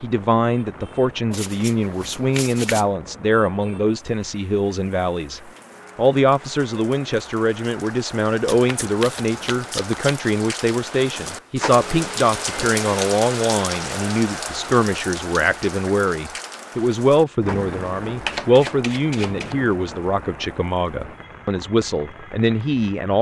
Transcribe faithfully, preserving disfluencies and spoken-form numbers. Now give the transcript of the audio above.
He divined that the fortunes of the Union were swinging in the balance there among those Tennessee hills and valleys. All the officers of the Winchester Regiment were dismounted owing to the rough nature of the country in which they were stationed. He saw pink dots appearing on a long line, and he knew that the skirmishers were active and wary. It was well for the Northern Army, well for the Union, that here was the Rock of Chickamauga on his whistle, and then he and all